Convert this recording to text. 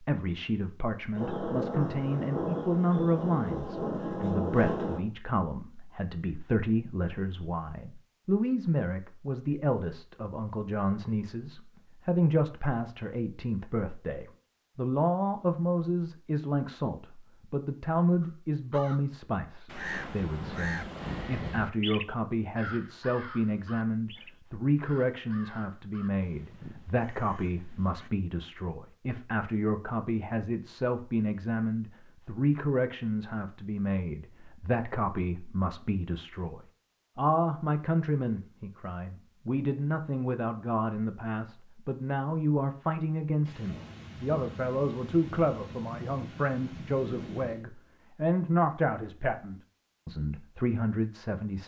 Every sheet of parchment must contain an equal number of lines, and the breadth of each column had to be 30 letters wide. Louise Merrick was the eldest of Uncle John's nieces, having just passed her 18th birthday. The law of Moses is like salt, but the Talmud is balmy spice, they would say. If after your copy has itself been examined, 3 corrections have to be made. That copy must be destroyed. If after your copy has itself been examined, 3 corrections have to be made. That copy must be destroyed. Ah, my countrymen, he cried, we did nothing without God in the past, but now you are fighting against him. The other fellows were too clever for my young friend, Joseph Wegg, and knocked out his patent. 376